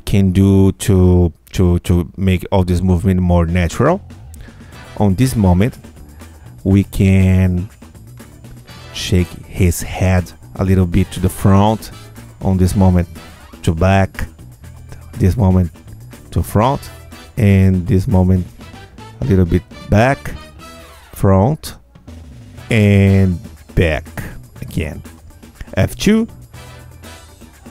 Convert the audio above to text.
can do to make all this movement more natural. On this moment, we can shake his head a little bit to the front, on this moment to back, this moment to front, and this moment a little bit back, front, and back again. F2,